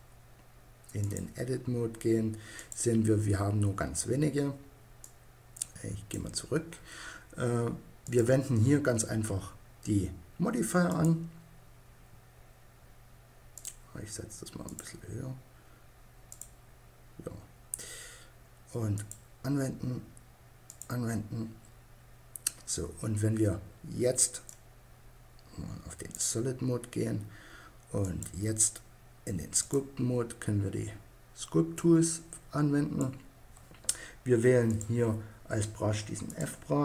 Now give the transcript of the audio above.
in den Edit Mode gehen, sehen wir haben nur ganz wenige. Ich gehe mal zurück. Wir wenden hier ganz einfach die Modifier an. Ich setze das mal ein bisschen höher. Ja. Und anwenden, anwenden. So, und wenn wir jetzt auf den Solid Mode gehen und jetzt in den Sculpt Mode, können wir die Sculpt Tools anwenden. Wir wählen hier als Brush diesen F-Brush.